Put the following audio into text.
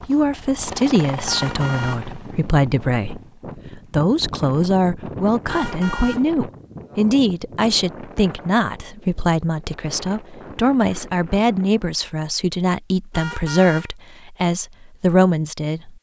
"You are fastidious, Château Renaud," replied Debray. "Those clothes are well cut and quite new." "Indeed, I should think not," replied Monte Cristo. "Dormice are bad neighbors for us who do not eat them preserved, as the Romans did."